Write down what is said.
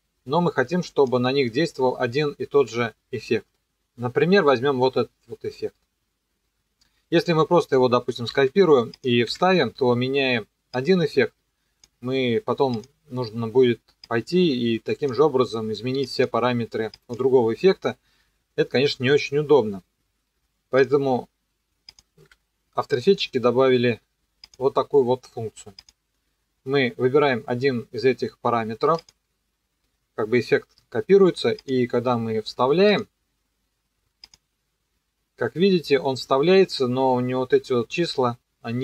но мы хотим, чтобы на них действовал один и тот же эффект. Например, возьмем вот этот вот эффект. Если мы просто его, допустим, скопируем и вставим, то меняя один эффект, мы потом нужно будет пойти и таким же образом изменить все параметры у другого эффекта. Это, конечно, не очень удобно. Поэтому авторефетчики добавили вот такую вот функцию. Мы выбираем один из этих параметров, как бы эффект копируется, и когда мы вставляем, как видите, он вставляется, но у него вот эти вот числа, они